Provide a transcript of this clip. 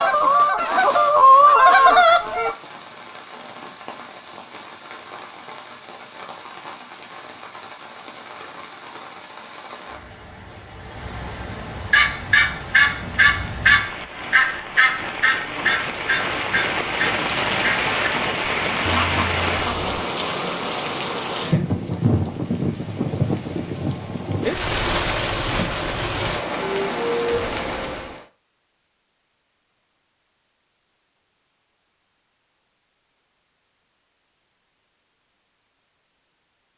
(no speech)